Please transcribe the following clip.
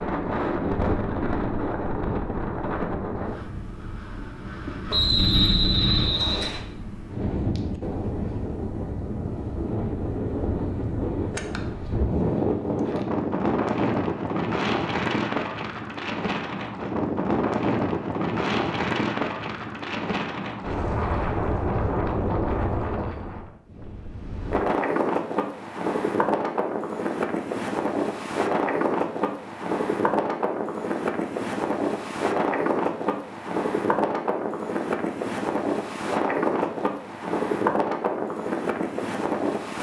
(no speech)